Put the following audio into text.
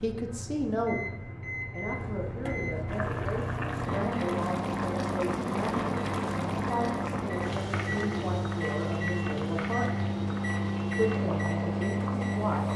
He could see no one, and after a period of hesitation, scrambled on to the facing backwards, and between one floor of his little apartment, which was white.